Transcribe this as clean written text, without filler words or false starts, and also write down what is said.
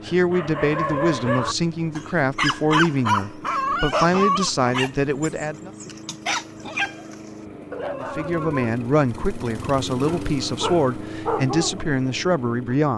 Here we debated the wisdom of sinking the craft before leaving her, but finally decided that it would add nothing. The figure of a man run quickly across a little piece of sward and disappear in the shrubbery beyond.